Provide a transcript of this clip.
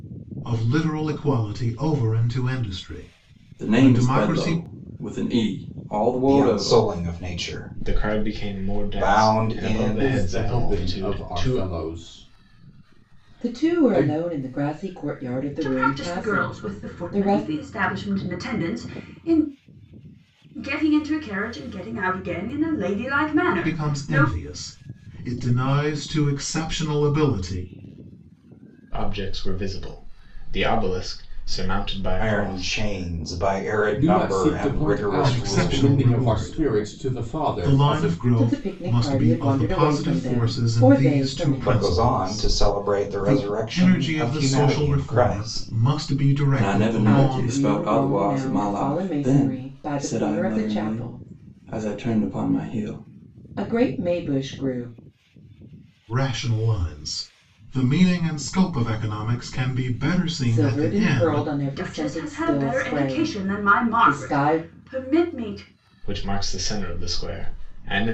of literal equality over into industry. The name is Bedlo, with an E. All the world of souling of nature. The crowd became more dense, bound in the heads of our fellows. The two were alone in the grassy courtyard of the ruined castle. Girls with the footmen of the establishment in attendance in getting into a carriage and getting out again in a ladylike manner. It becomes envious. It denies to exceptional ability. Objects were visible. The obelisk, surmounted by iron chains, by arid number and rigorous exceptional of our spirits to the Father. The line of growth must be of the positive forces in these two principles. What goes on to celebrate the resurrection energy of the social reform must be directed. And I never knew you spoke otherwise of my life. Then, said I of the chapel, as I turned upon my heel. A great maybush grew. Rational lines. The meaning and scope of economics can be better seen at the end. On Duchess has had a better education than my Margaret. Permit me to... Which marks the center of the square, and